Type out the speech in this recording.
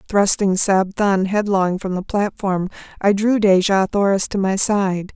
Thrusting Seb Thun headlong from the platform, I drew Dejah Thoris to my side.